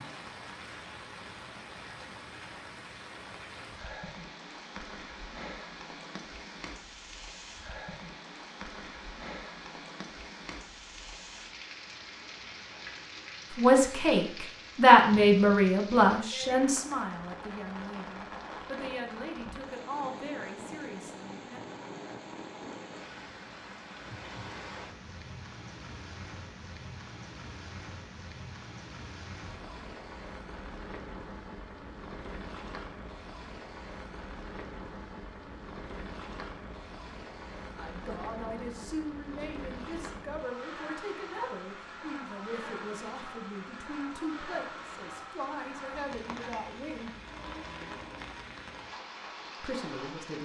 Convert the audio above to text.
Was cake. That made Maria blush and smile at the young lady, but the young lady took it all very seriously. I thought I'd as soon remain in this government or take another, even if it was offered me between two plates, as flies are heaven without wing. Prettily, Mr.